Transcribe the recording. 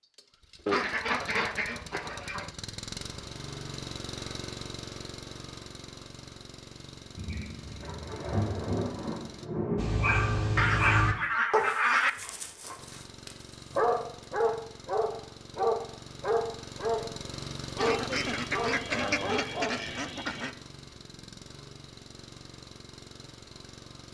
(no speech)